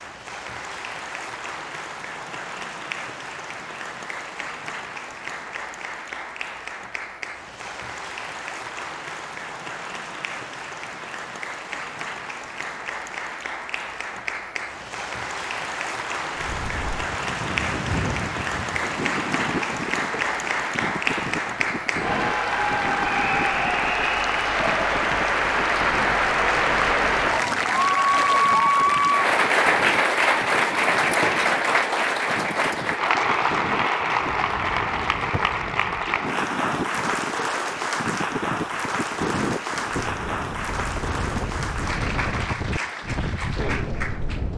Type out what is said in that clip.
(no speech)